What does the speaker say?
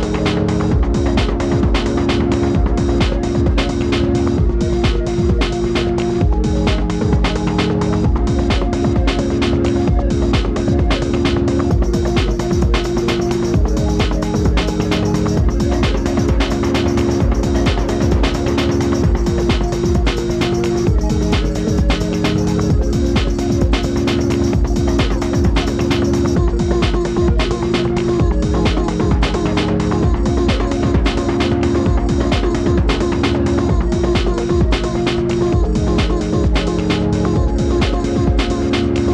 (no speech)